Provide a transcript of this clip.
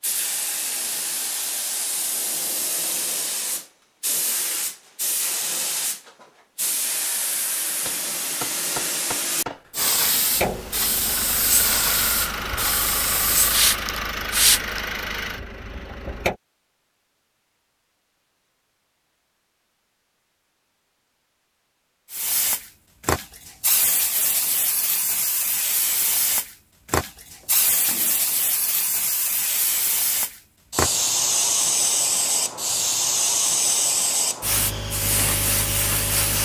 (no speech)